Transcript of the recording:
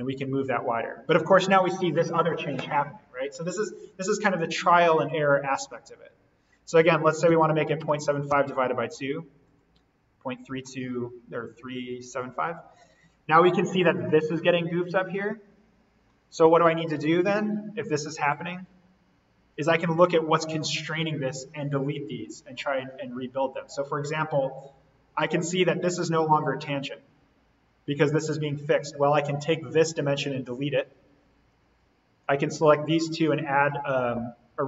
and we can move that wider. But of course, now we see this other change happening, right? So this is kind of the trial and error aspect of it. So again, let's say we want to make it 0.75 divided by 2, 0.32 or 375. Now we can see that this is getting goofed up here. So what do I need to do then, if this is happening? Is I can look at what's constraining this and delete these and try and rebuild them. So for example, I can see that this is no longer tangent because this is being fixed. Well, I can take this dimension and delete it. I can select these two and add a